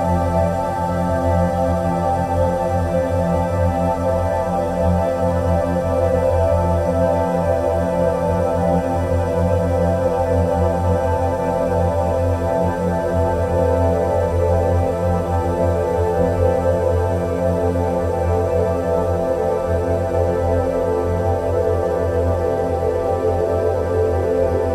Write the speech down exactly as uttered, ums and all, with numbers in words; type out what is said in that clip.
(no speech)